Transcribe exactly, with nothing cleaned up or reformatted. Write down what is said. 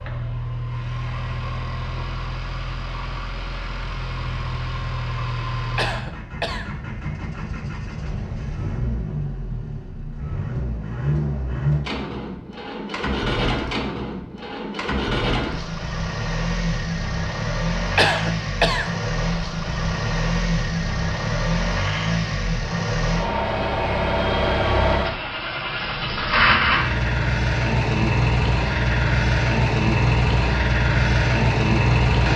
(no speech)